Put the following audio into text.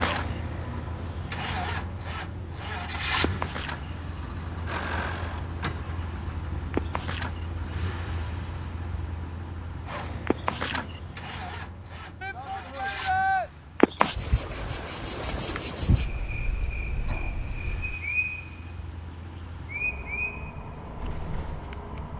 (no speech)